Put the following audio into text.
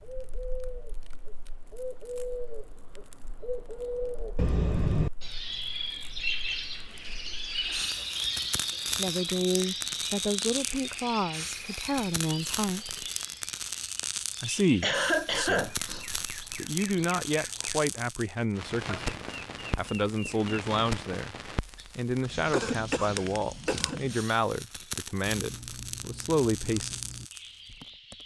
Never dreamed that those little pink claws could tear out a man's heart. I see, sir. But you do not yet quite apprehend the circumstance. Half a dozen soldiers lounged there, and in the shadows cast by the wall, Major Mallard, the commandant, was slowly pacing.